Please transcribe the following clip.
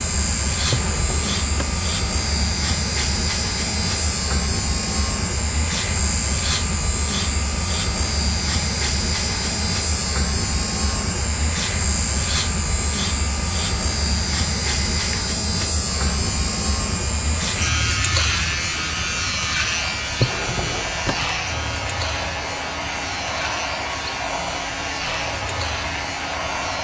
(no speech)